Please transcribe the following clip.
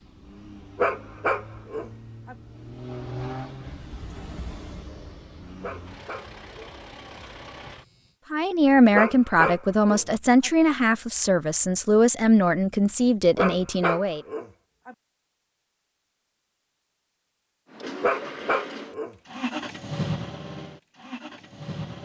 Ah, Pioneer American product with almost a century and a half of service since Lewis M. Norton conceived it in 1808.